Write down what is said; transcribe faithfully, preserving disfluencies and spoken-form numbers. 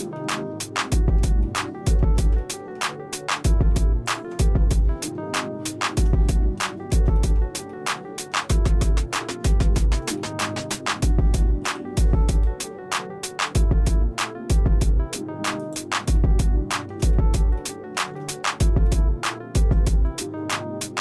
(no speech)